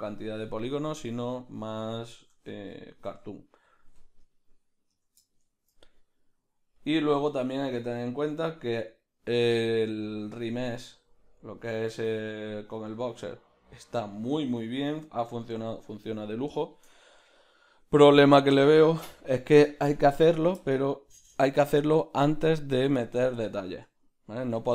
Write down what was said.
cantidad de polígonos, sino más cartoon. Y luego también hay que tener en cuenta que el remesh, lo que es con el Voxer, está muy bien, funciona de lujo. Problema que le veo es que hay que hacerlo, pero hay que hacerlo antes de meter detalles, ¿vale? No